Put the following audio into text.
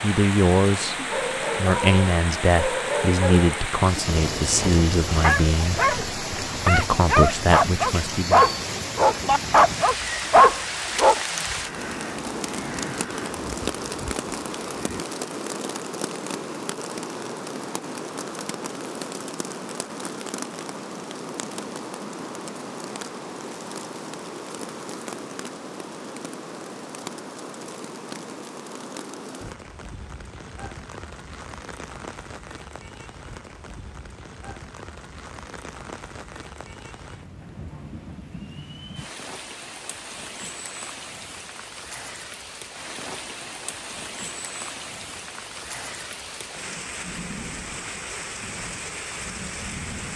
Either yours, nor any man's death is needed to consummate the series of my being, and accomplish that which must be done.